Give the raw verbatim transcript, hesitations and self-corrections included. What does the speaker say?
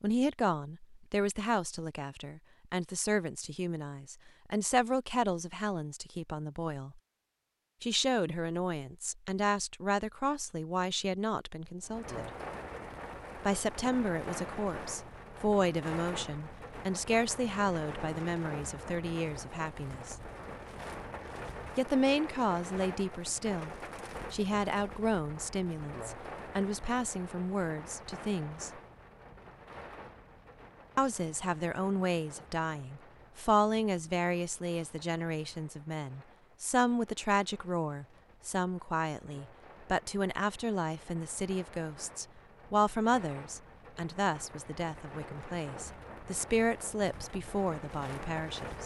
When he had gone, there was the house to look after, and the servants to humanize, and several kettles of Helen's to keep on the boil. She showed her annoyance, and asked rather crossly why she had not been consulted. By September it was a corpse, void of emotion, and scarcely hallowed by the memories of thirty years of happiness. Yet the main cause lay deeper still. She had outgrown stimulants, and was passing from words to things. Houses have their own ways of dying, falling as variously as the generations of men, some with a tragic roar, some quietly, but to an afterlife in the city of ghosts, while from others, and thus was the death of Wickham Place, the spirit slips before the body perishes.